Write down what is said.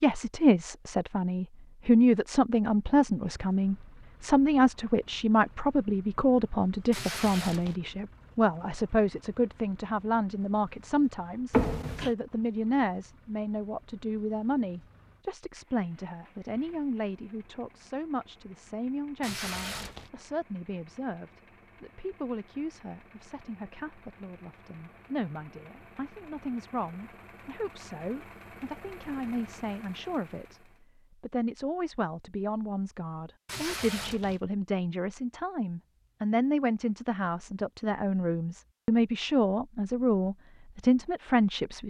"Yes, it is," said Fanny, who knew that something unpleasant was coming, something as to which she might probably be called upon to differ from her ladyship. "Well, I suppose it's a good thing to have land in the market sometimes, so that the millionaires may know what to do with their money. Just explain to her that any young lady who talks so much to the same young gentleman will certainly be observed, that people will accuse her of setting her cap at Lord Lufton. No, my dear, I think nothing's wrong. I hope so, and I think I may say I'm sure of it. But then it's always well to be on one's guard. Why didn't she label him dangerous in time?" And then they went into the house and up to their own rooms. You may be sure, as a rule, that intimate friendships